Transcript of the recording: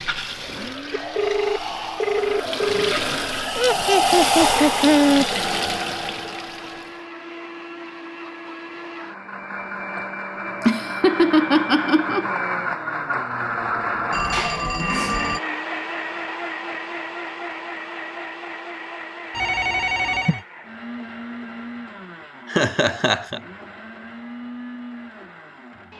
(no speech)